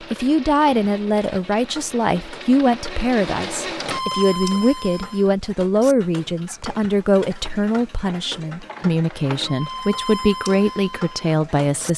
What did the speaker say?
If you died and had led a righteous life, you went to paradise. If you had been wicked, you went to the lower regions to undergo eternal punishment. Communication, which would be greatly curtailed by a system